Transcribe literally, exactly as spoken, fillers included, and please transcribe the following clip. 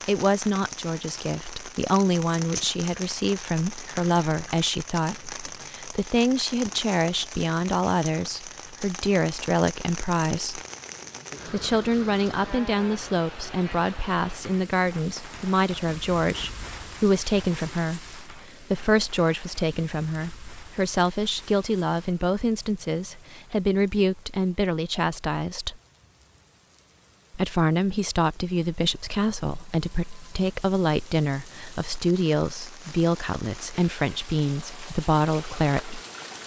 It was not George's gift, the only one which she had received from her lover, as she thought. The thing she had cherished beyond all others, her dearest relic and prize. The children running up and down the slopes and broad paths in the gardens reminded her of George, who was taken from her. The first George was taken from her. Her selfish, guilty love in both instances had been rebuked and bitterly chastised. At Farnham he stopped to view the bishop's castle, and to partake of a light dinner of stewed eels, veal cutlets, and French beans, with a bottle of claret.